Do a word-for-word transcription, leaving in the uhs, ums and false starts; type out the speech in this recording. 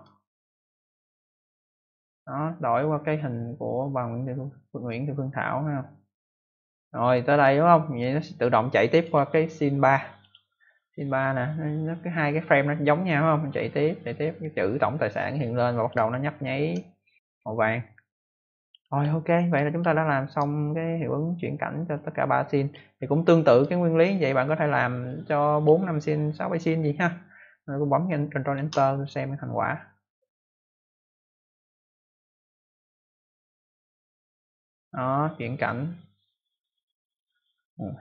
Đó, đổi qua cái hình của bà Nguyễn Thị Phương, Nguyễn Thị Phương Thảo ha. Rồi tới đây đúng không? Vậy nó sẽ tự động chạy tiếp qua cái scene ba. Scene ba nè, nó cái hai cái frame nó giống nhau không? Chạy tiếp, chạy tiếp cái chữ tổng tài sản hiện lên và bắt đầu nó nhấp nháy màu vàng. Rồi ok, vậy là chúng ta đã làm xong cái hiệu ứng chuyển cảnh cho tất cả ba scene. Thì cũng tương tự cái nguyên lý vậy, bạn có thể làm cho bốn năm scene, sáu bảy scene gì ha. Rồi cũng bấm Ctrl Enter xem cái thành quả. Đó, chuyển cảnh.